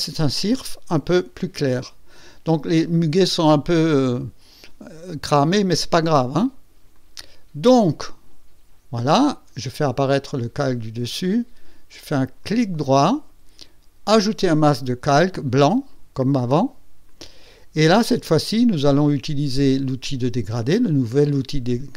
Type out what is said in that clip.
c'est un cirf un peu plus clair. Donc les muguets sont un peu cramés, mais c'est pas grave, hein. Donc, voilà, je fais apparaître le calque du dessus, je fais un clic droit, ajouter un masque de calque blanc, comme avant, et là, cette fois-ci, nous allons utiliser l'outil de dégradé, le nouvel outil de